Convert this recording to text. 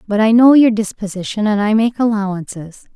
But I know your disposition and I make allowances.